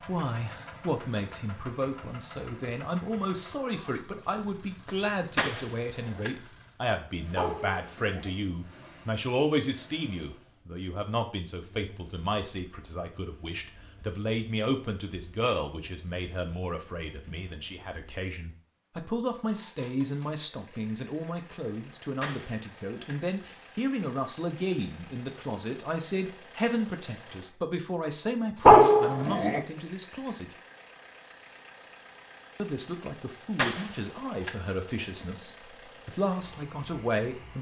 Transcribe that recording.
Why, what made him provoke one so then? I'm almost sorry for it, but I would be glad to get away at any rate. I have been no bad friend to you, and I shall always esteem you, though you have not been so faithful to my secrets as I could have wished, to have laid me open to this girl, which has made her more afraid of me than she had occasion. I pulled off my stays and my stockings and all my clothes to an under-petticoat, and then, hearing a rustle again in the closet, I said, Heaven protect us, but before I say my prayers, I must look into this closet. This looked like a fool as much as I for her officiousness. At last I got away, and